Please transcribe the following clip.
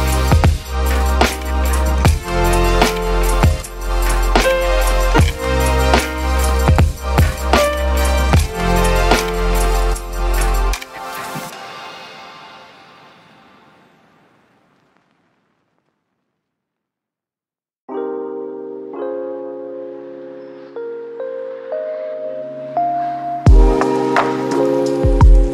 (no speech)